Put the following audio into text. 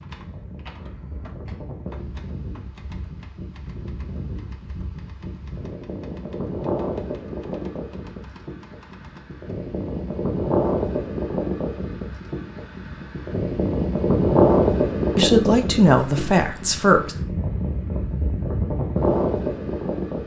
You should like to know the facts first.